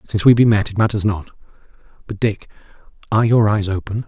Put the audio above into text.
Since we've been met, it matters not. But Dick, are your eyes open?